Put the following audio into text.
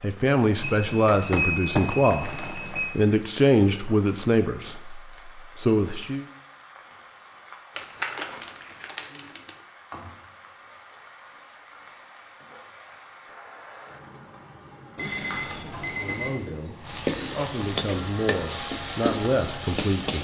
A family specialized in producing cloth and exchanged with its neighbors. So with shoes, among them often becomes more, not less, complete.